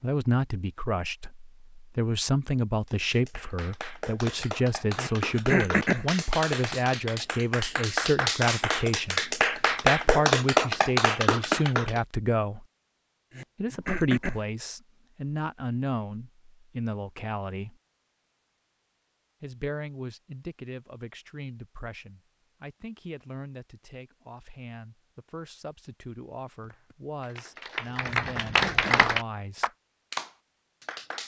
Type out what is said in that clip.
But I was not to be crushed. There was something about the shape of her that which suggested sociability. One part of his address gave us a certain gratification, that part in which he stated that he soon would have to go. It is a pretty place, and not unknown in the locality. His bearing was indicative of extreme depression. I think he had learned that to take offhand the first substitute who offered was, now and then, unwise.